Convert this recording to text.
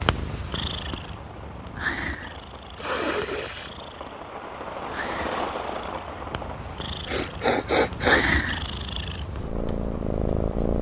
(no speech)